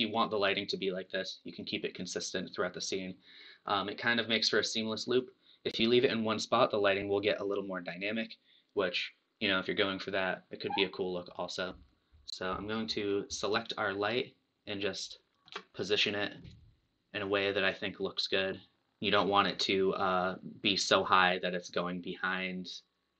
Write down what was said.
you want the lighting to be like this, you can keep it consistent throughout the scene. It kind of makes for a seamless loop. If you leave it in one spot, the lighting will get a little more dynamic, which, you know, if you're going for that, it could be a cool look also. So I'm going to select our light and just position it in a way that I think looks good. You don't want it to be so high that it's going behind